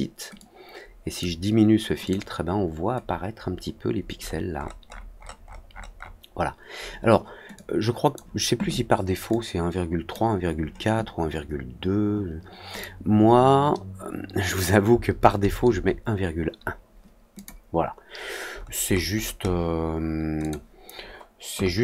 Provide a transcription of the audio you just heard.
Et si je diminue ce filtre, on voit apparaître un petit peu les pixels là. Voilà. Alors, je crois que, je sais plus si par défaut c'est 1,3, 1,4 ou 1,2. Moi, je vous avoue que par défaut, je mets 1,1. Voilà. C'est juste